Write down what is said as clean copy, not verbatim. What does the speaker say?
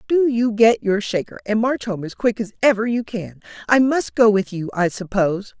Do you get your shaker and march home as quick as ever you can. I must go with you, I suppose.